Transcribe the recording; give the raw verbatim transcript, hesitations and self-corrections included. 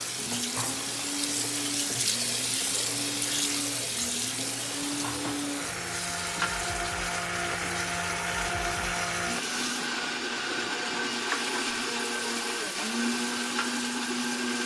(no speech)